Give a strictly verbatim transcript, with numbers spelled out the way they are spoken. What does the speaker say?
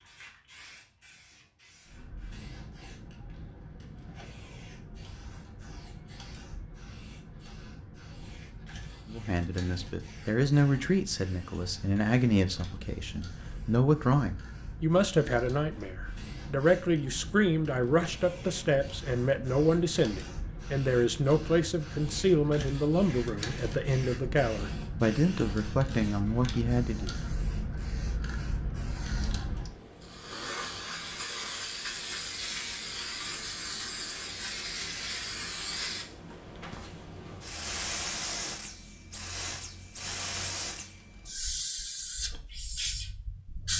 Single-handed in this bit. There is no retreat, said Nicholas, in an agony of supplication. No withdrawing. You must have had a nightmare. Directly you screamed, I rushed up the steps and met no one descending, and there is no place of concealment in the lumber room at the end of the gallery. By dint of reflecting on what he had to do,